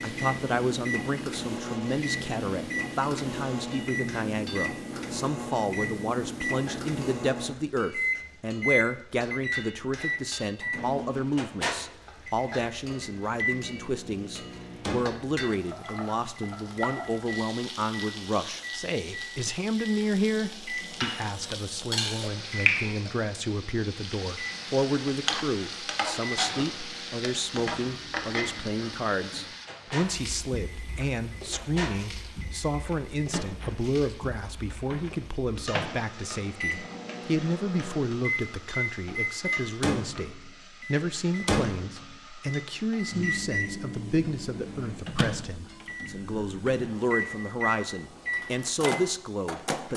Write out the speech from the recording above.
I thought that I was on the brink of some tremendous cataract, 1,000 times deeper than Niagara, some fall where the waters plunged into the depths of the earth, and where, gathering for the terrific descent, all other movements, all dashings and writhings and twistings, were obliterated and lost in the one overwhelming onward rush. Say, is Hamden near here? He asked of a slim woman in a gingham dress who appeared at the door. Forward were the crew, some asleep, others smoking, others playing cards. Once he slipped and, screaming, saw for an instant a blur of grass before he could pull himself back to safety. He had never before looked at the country except as real estate, never seen the plains, and a curious new sense of the bigness of the earth oppressed him. Some glows red and lurid from the horizon, and so this glowed, the